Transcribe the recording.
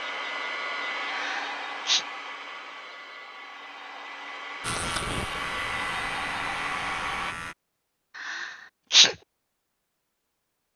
(no speech)